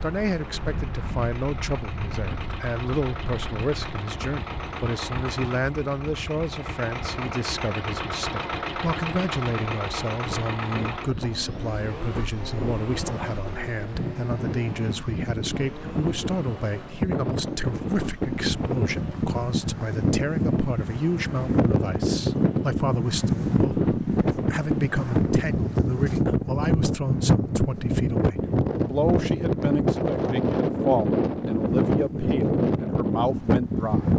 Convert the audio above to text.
Darnay had expected to find no trouble on his errand, and little personal risk in his journey, but as soon as he landed on the shores of France he discovered his mistake. While congratulating ourselves on the goodly supply of provisions and water we still had on hand, and on the dangers we had escaped, we were startled by hearing a most terrific explosion, caused by the tearing apart of a huge mountain of ice. My father was still in the boat, having become entangled in the rigging, while I was thrown some 20 feet away. The blow she had been expecting had fallen, and Olivia paled and her mouth went dry.